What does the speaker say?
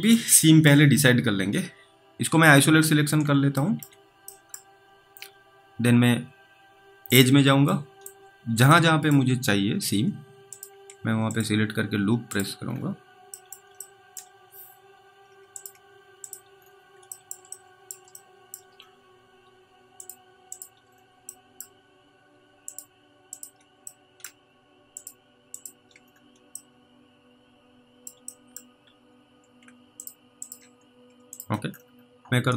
भी सीम पहले डिसाइड कर लेंगे। इसको मैं आइसोलेट सिलेक्शन कर लेता हूँ, देन मैं एज में जाऊँगा, जहाँ जहाँ पे मुझे चाहिए सीम मैं वहाँ पे सिलेक्ट करके लूप प्रेस करूँगा। ओके, मैं कर